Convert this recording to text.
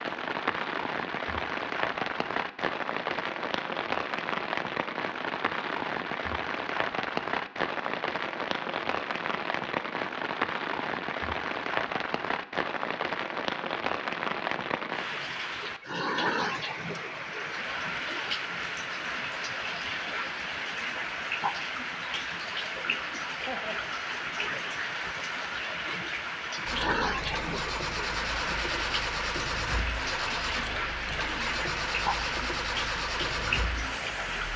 (no speech)